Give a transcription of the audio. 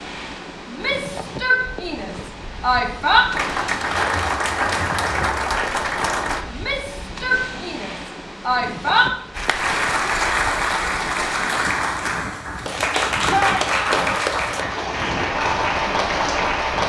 Mr. Penis. I found... Mr. Penis. I found...